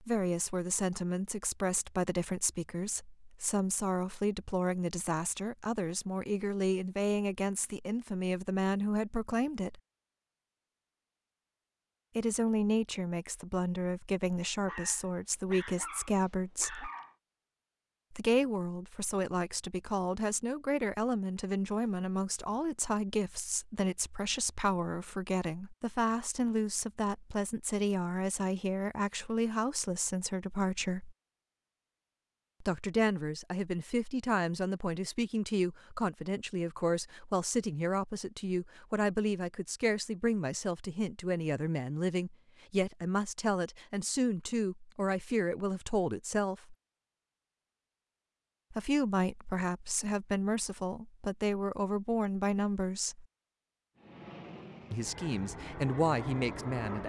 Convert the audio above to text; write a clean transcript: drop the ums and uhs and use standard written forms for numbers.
Various were the sentiments expressed by the different speakers, some sorrowfully deploring the disaster, others more eagerly inveighing against the infamy of the man who had proclaimed it. It is only nature makes the blunder of giving the sharpest swords the weakest scabbards. The gay world, for so it likes to be called, has no greater element of enjoyment amongst all its high gifts than its precious power of forgetting. The fast and loose of that pleasant city are, as I hear, actually houseless since her departure. Dr. Danvers, I have been 50 times on the point of speaking to you, confidentially of course, while sitting here opposite to you, what I believe I could scarcely bring myself to hint to any other man living. Yet I must tell it, and soon too, or I fear it will have told itself. A few might, perhaps, have been merciful, but they were overborne by numbers. His schemes, and why he makes man and